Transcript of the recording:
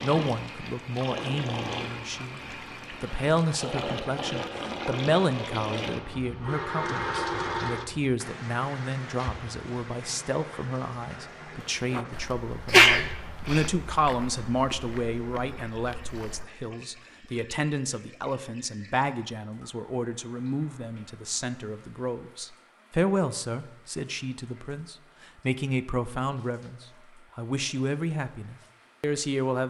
No one could look more amiable than she. The paleness of her complexion, the melancholy that appeared in her countenance, and the tears that now and then dropped as it were by stealth from her eyes, betrayed the trouble of her mind. When the two columns had marched away right and left towards the hills, the attendants of the elephants and baggage animals were ordered to remove them into the center of the groves. "Farewell, sir," said she to the prince, making a profound reverence. "I wish you every happiness. Here will have